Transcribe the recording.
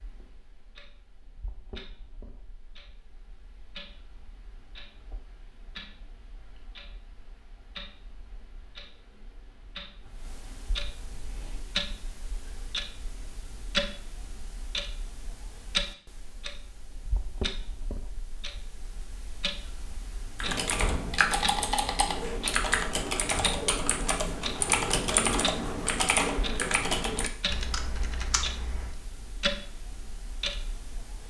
(no speech)